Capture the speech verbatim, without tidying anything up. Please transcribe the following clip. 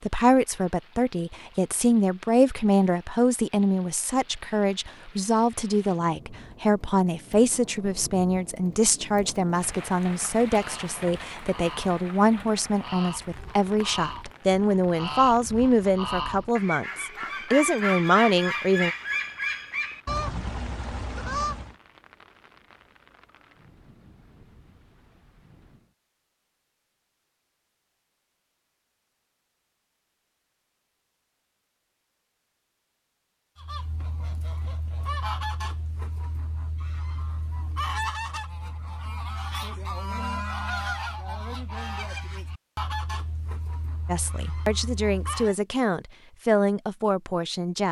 The pirates were but thirty, yet seeing their brave commander oppose the enemy with such courage, resolved to do the like. Hereupon they faced the troop of Spaniards and discharged their muskets on them so dexterously that they killed one horseman almost with every shot. Then when the wind falls, we move in for a couple of months. It isn't really mining or even... Justly charged the drinks to his account, filling a four-portion jug.